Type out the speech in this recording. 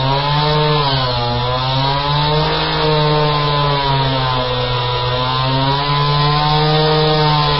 (no speech)